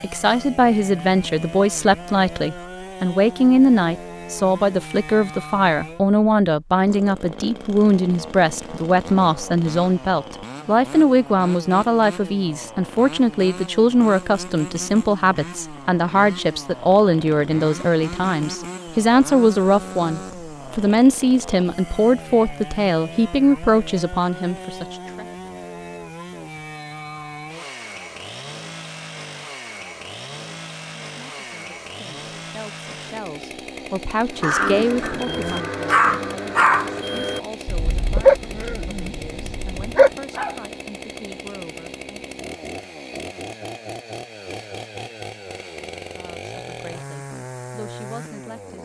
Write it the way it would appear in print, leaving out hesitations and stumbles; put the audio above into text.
Excited by his adventure, the boy slept lightly, and waking in the night, saw by the flicker of the fire Onawandah binding up a deep wound in his breast with wet moss and his own pelt. Life in a wigwam was not a life of ease, and fortunately the children were accustomed to simple habits and the hardships that all endured in those early times. His answer was a rough one, for the men seized him and poured forth the tale, heaping reproaches upon him for such treachery. Shells or pouches gay with porcupine. This also was a hard and when he first tried to quickly grow over, though she was neglected.